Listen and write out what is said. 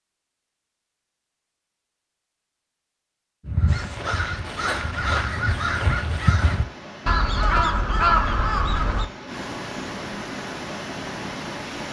(no speech)